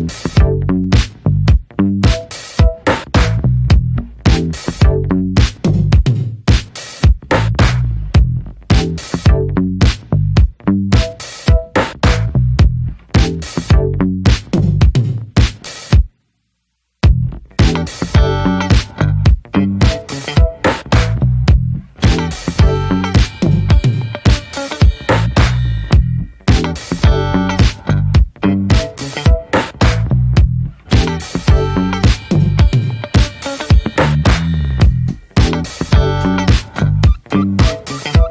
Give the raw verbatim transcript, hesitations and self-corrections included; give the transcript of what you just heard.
(no speech)